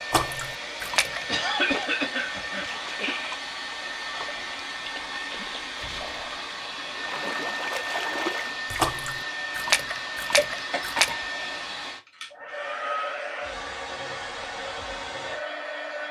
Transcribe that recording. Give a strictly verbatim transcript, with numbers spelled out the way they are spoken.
(no speech)